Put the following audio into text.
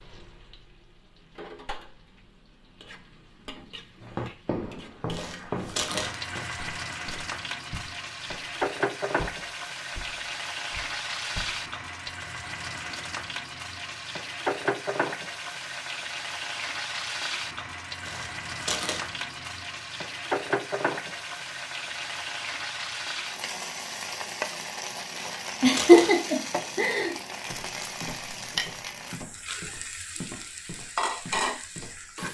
(no speech)